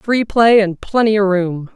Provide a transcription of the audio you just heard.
free play and plenty of room.